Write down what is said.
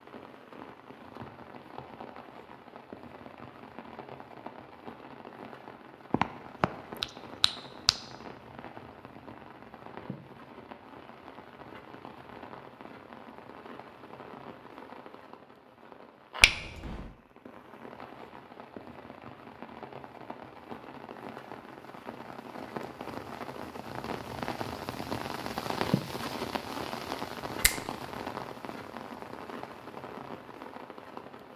(no speech)